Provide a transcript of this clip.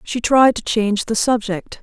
She tried to change the subject.